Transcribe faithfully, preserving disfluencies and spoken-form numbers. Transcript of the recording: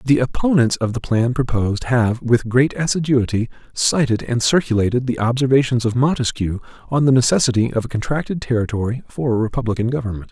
The opponents of the plan proposed have, with great assiduity, cited and circulated the observations of Montesquieu on the necessity of a contracted territory for a republican government.